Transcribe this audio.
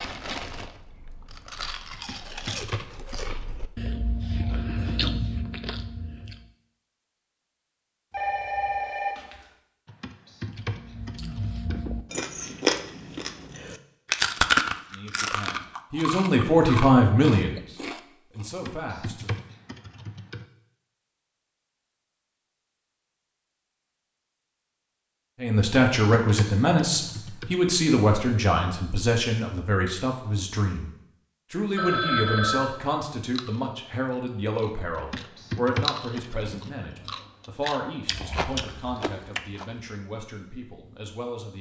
He is only 45 millions, and so fast. In the stature requisite to menace, he would see the Western giants in possession of the very stuff of his dream. Truly would he of himself constitute the much-heralded Yellow Peril, were it not for his present management. The Far East is the point of contact of the adventuring Western people, as well as of the